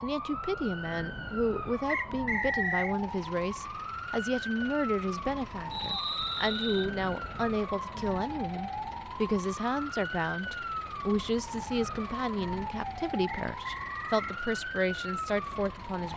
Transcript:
and yet you pity a man who, without being bitten by one of his race, has yet murdered his benefactor, and who, now unable to kill anyone, because his hands are bound, wishes to see his companion in captivity perish," felt the perspiration start forth upon his